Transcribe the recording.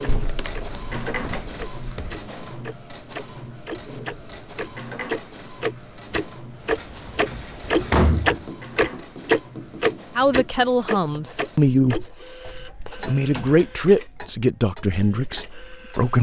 How the kettle hums. You made a great trip to get Dr. Hendricks. Broken